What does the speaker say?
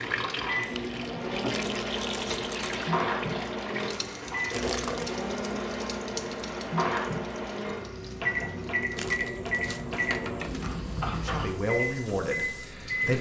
Shall be well rewarded.